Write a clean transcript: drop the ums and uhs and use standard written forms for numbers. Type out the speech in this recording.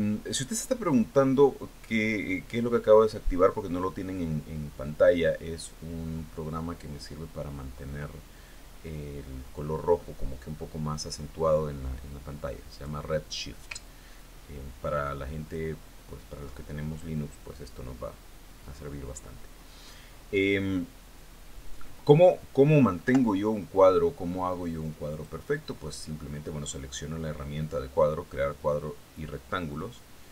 Si usted se está preguntando qué es lo que acabo de desactivar porque no lo tienen en pantalla, es un programa que me sirve para mantener el color rojo como que un poco más acentuado en la pantalla. Se llama Redshift. Para la gente, pues para los que tenemos Linux, pues esto nos va a servir bastante. ¿Cómo mantengo yo un cuadro? ¿Cómo hago yo un cuadro perfecto? Pues simplemente, bueno, selecciono la herramienta de cuadro, crear cuadro y rectángulos,